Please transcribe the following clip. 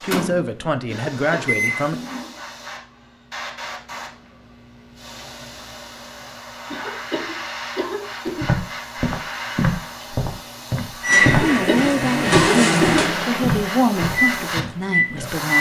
She was over 20 and had graduated from... It will be warm and comfortable tonight, whispered Mom.